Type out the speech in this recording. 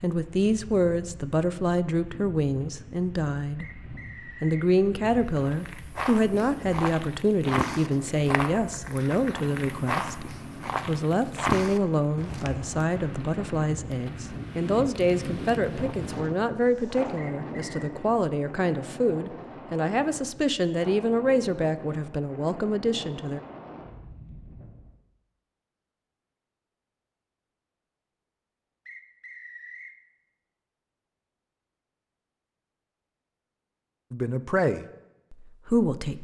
And with these words the butterfly drooped her wings and died, and the green caterpillar, who had not had the opportunity of even saying yes or no to the request, was left standing alone by the side of the butterfly's eggs. In those days, Confederate pickets were not very particular as to the quality or kind of food, and I have a suspicion that even a razorback would have been a welcome addition to their been a prey. Who will take